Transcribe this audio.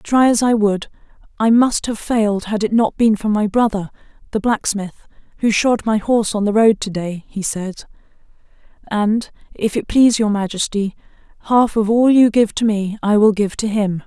Try as I would, I must have failed had it not been for my brother, the blacksmith, who shod my horse on the road today," he said. "And, if it please your Majesty, half of all you give to me I will give to him."